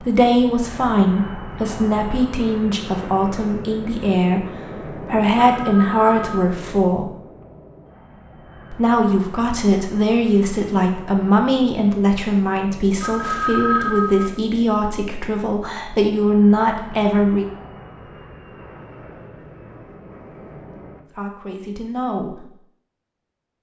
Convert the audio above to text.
The day was fine, a snappy tinge of autumn in the air. Her head and heart were full. "Now you've got it, there you sit like a mummy and let your mind be so filled with this idiotic drivel that you're not ever are crazy to know."